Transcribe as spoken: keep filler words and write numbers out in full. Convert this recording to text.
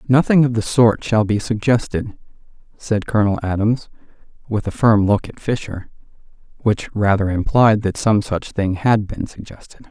"Nothing of the sort shall be suggested," said Colonel Adams, with a firm look at Fisher, which rather implied that some such thing had been suggested.